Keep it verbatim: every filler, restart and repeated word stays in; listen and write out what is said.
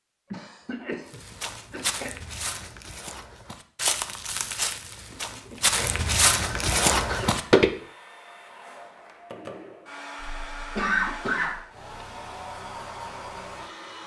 (no speech)